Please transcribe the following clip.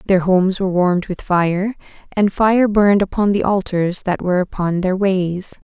Their homes were warmed with fire, and fire burned upon the altars that were upon their ways.